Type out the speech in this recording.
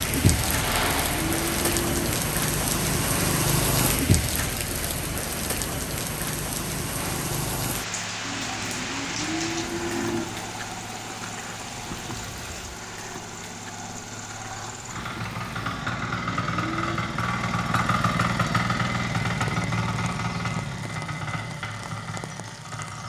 (no speech)